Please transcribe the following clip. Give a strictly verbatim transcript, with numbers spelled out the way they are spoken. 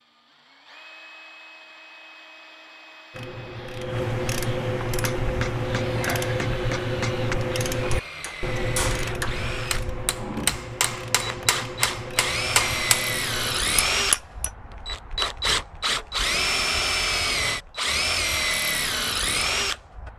(no speech)